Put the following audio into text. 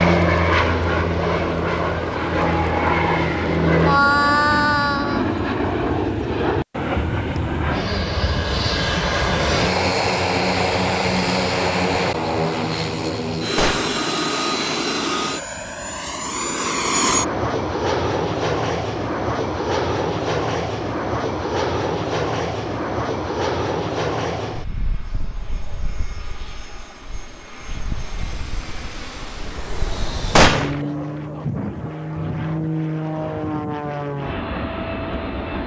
Wow.